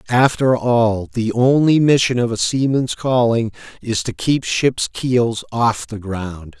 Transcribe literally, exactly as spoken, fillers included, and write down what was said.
After all, the only mission of a seaman's calling is to keep ships' keels off the ground.